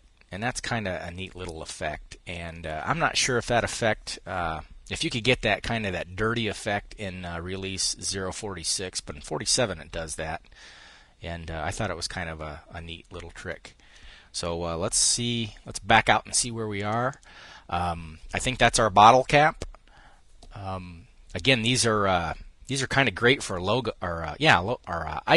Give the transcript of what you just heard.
And that's kind of a neat little effect. And I'm not sure if that effect, if you could get that kind of that dirty effect in release 046, but in 47 it does that. And I thought it was kind of a neat little trick. So let's back out and see where we are. I think that's our bottle cap. Again, these are kind of great for logo or